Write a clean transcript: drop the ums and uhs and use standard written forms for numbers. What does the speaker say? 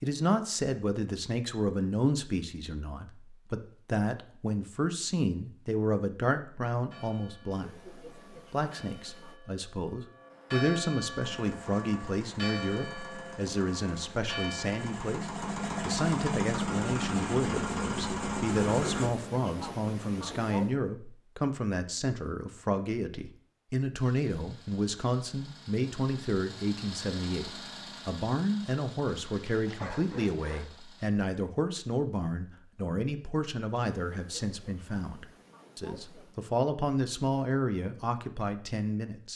It is not said whether the snakes were of a known species or not, but that when first seen, they were of a dark brown, almost black. Black snakes, I suppose. Were there some especially froggy place near Europe, as there is an especially sandy place? The scientific explanation would, of course, be that all small frogs falling from the sky in Europe come from that center of frogeity. In a tornado in Wisconsin, May 23, 1878, a barn and a horse were carried completely away, and neither horse nor barn, nor any portion of either, have since been found. The fall upon this small area occupied 10 minutes.